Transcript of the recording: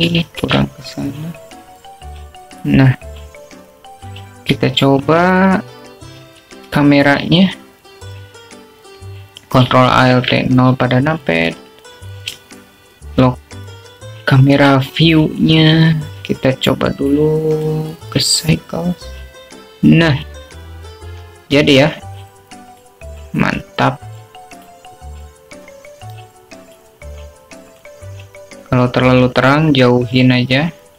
ini kurang ke sana. Nah, kita coba kameranya, Ctrl Alt 0 pada numpad, lock kamera view-nya kita coba dulu ke cycles. Nah, jadi ya, mantap. Kalau terlalu terang jauhin aja